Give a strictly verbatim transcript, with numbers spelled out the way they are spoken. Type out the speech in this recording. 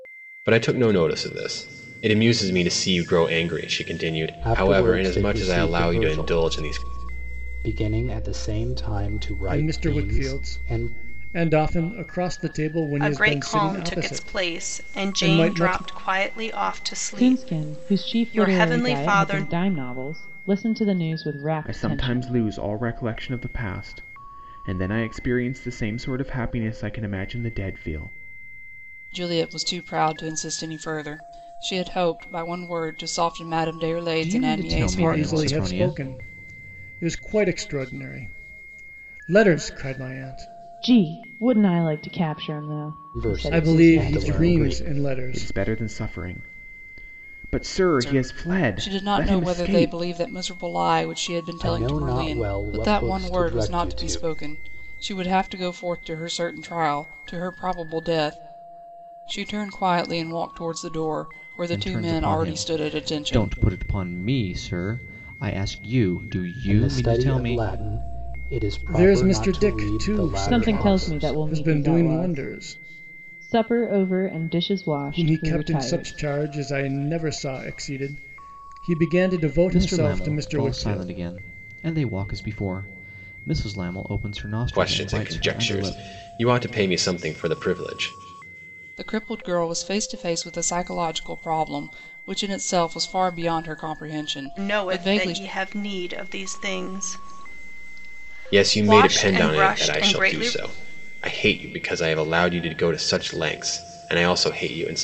But I took no notice of this. It amuses me to see you grow angry, she continued. However, inasmuch as I allow you to indulge in these... beginning at the same time to write and Mister Whitfield's, and... and often across the table when he has been sitting opposite. A great calm took its place, and Jane and dropped quietly off to sleep. Coonskin, whose chief Your heavenly father in dime novels, listened to the news with rapt I sometimes attention. lose all recollection of the past, and then I experience the same sort of happiness I can imagine the dead feel. Juliet was too proud to insist any further. She had hoped, by one word, to soften Madame Déroulède's and Anniet's heart. easily have spoken. It was quite extraordinary. Letters, cried my aunt. Gee, wouldn't I like to capture him, though? I believe he dreams in letters. It's better than suffering. But, sir, he has fled. She did not Let know whether escape. they believed that miserable lie which she had been telling to Merlin, well but that one word was not to be to. spoken. She would have to go forth to her certain trial, to her probable death. She turned quietly and walked towards the door, where the and two men already him. stood at attention. Don't put it upon me, sir. I ask you, do you mean to tell me? Latin, it is There's Mister Dick, to too. Something tells me that will has been doing wonders. Supper over and dishes washed, whom he kept retired. in such charge as I never saw exceeded. He began to devote Mister himself Lamel to Mister Whitfield. silent again, and they walk as before. Missus Lamel opens her nostrils. Questions and, and conjectures. You ought to pay me something for the privilege. The crippled girl was face to face with a psychological problem, which in itself was far beyond her comprehension. Knoweth that ye have need of these things. Yes, you may depend on it that I shall do so. I hate you because I have allowed you to go to such lengths, and I also hate you in